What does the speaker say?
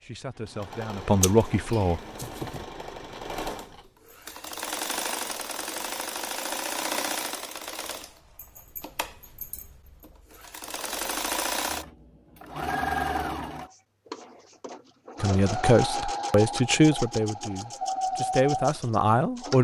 She sat herself down upon the rocky floor. Near the coast, ways to choose what they would do. To stay with us on the isle, or